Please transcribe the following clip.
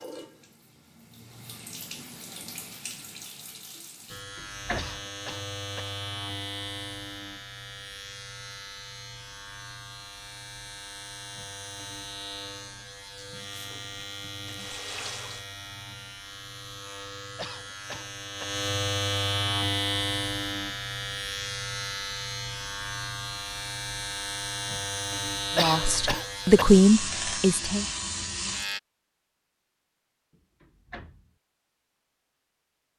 Lost. The queen is taken.